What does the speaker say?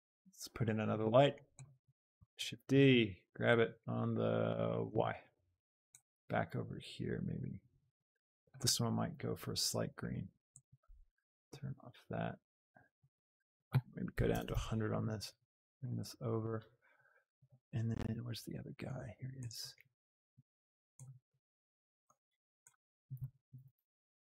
Let's put in another light. Shift D, grab it on the Y. Back over here, maybe. This one might go for a slight green. Turn off that. Maybe go down to 100 on this. Bring this over. And then where's the other guy? Here he is.